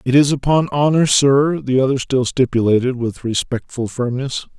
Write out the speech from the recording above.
"It is upon honor, sir," the other still stipulated with respectful firmness.